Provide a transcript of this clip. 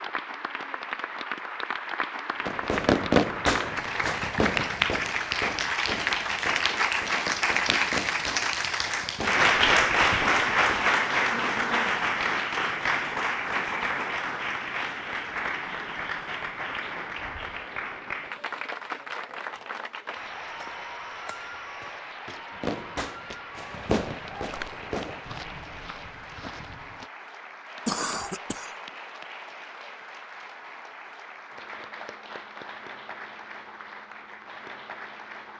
(no speech)